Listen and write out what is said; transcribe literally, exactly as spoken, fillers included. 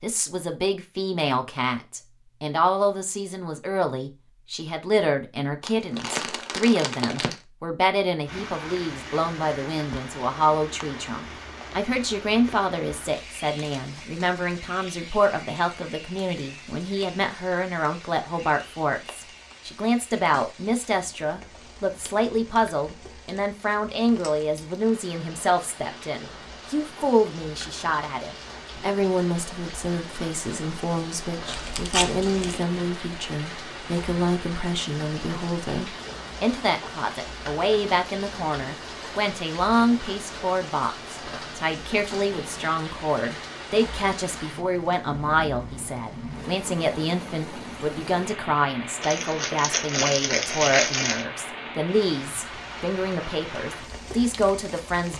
This was a big female cat, and although the season was early, she had littered, and her kittens, three of them, were bedded in a heap of leaves blown by the wind into a hollow tree trunk. "I've heard your grandfather is sick," said Nan, remembering Tom's report of the health of the community when he had met her and her uncle at Hobart Forts. She glanced about, missed Estra, looked slightly puzzled, and then frowned angrily as Venusian himself stepped in. "You fooled me," she shot at him. Everyone must have observed faces and forms which, without any resembling feature, make a like impression on the beholder. Into that closet, away back in the corner, went a long pasteboard box, tied carefully with strong cord. "They'd catch us before we went a mile," he said, glancing at the infant who had begun to cry in a stifled, gasping way that tore at the nerves. "Then these," fingering the papers, "these go to the Friends